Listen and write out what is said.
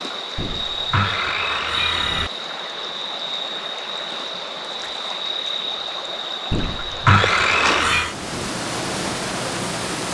(no speech)